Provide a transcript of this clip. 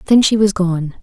Then she was gone.